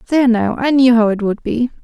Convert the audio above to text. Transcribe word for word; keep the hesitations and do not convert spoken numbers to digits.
There now, I knew how it would be.